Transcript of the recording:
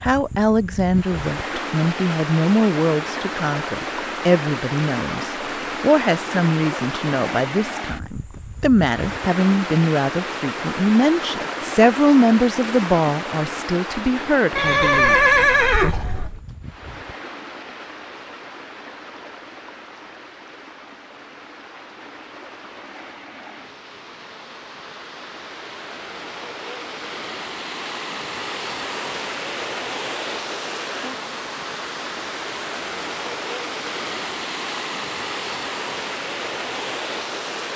How Alexander wept when he had no more worlds to conquer, everybody knows, or has some reason to know by this time, the matter having been rather frequently mentioned. Several members of the bar are still to be heard, I believe.